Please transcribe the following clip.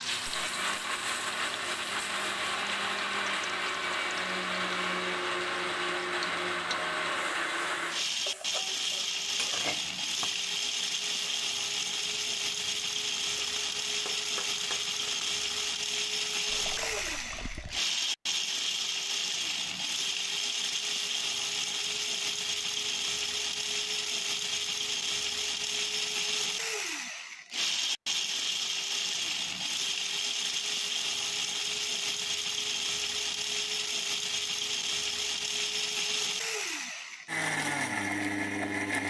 (no speech)